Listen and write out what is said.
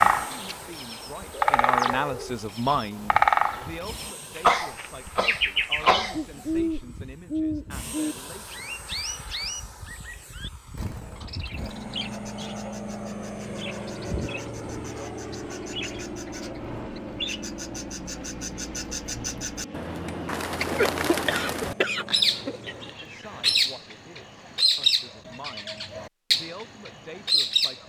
You've been right in our analysis of mind. The ultimate data of psychology are only sensations and images and their relations. Decide what it is. Process of mind. The ultimate data of psychology.